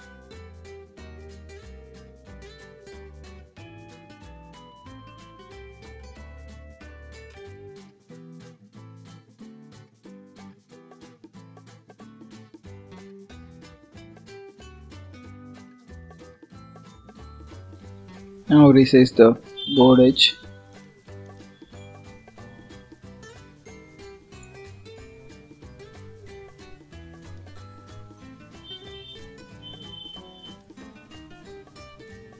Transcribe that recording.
Now resize the board edge.